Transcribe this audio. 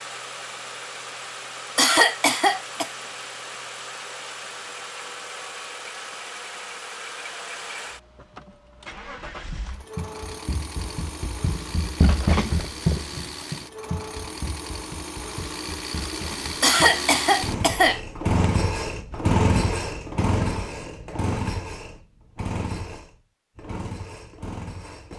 (no speech)